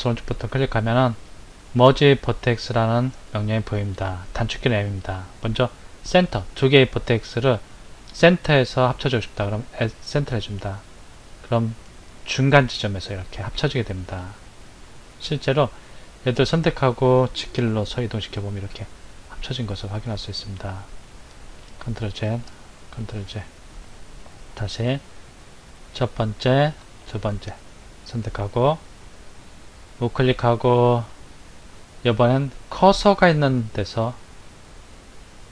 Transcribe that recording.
오른쪽 버튼 클릭하면은 머지 버텍스라는 명령이 보입니다. 단축키는 M입니다. 먼저 센터, 두 개의 버텍스를 센터에서 합쳐주고 싶다. 그럼 센터 해줍니다. 그럼 중간 지점에서 이렇게 합쳐지게 됩니다. 실제로 얘들 선택하고 직길로서 이동시켜보면 이렇게 합쳐진 것을 확인할 수 있습니다. 컨트롤 Z, 컨트롤 Z. 다시 첫 번째, 두 번째 선택하고 우클릭하고 이번엔 커서가 있는 데서